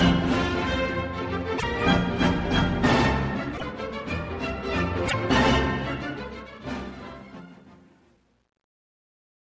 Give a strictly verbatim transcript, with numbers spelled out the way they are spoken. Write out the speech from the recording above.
(no speech)